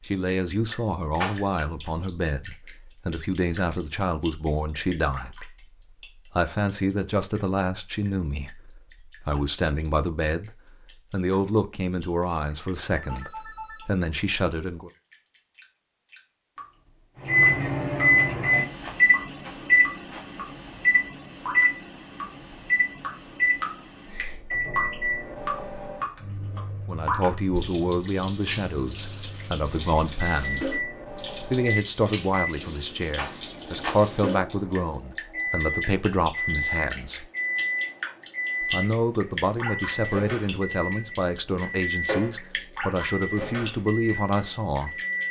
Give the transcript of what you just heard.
She lay as you saw her all the while upon her bed, and a few days after the child was born she died. I fancy that just at the last she knew me. I was standing by the bed, and the old look came into her eyes for a second, and then she shuddered and when I talked to you of the world beyond the shadows and of the gaunt pan. Ilya had started wildly from his chair as Clark fell back with a groan and let the paper drop from his hands. I know that the body may be separated into its elements by external agencies, but I should have refused to believe what I saw.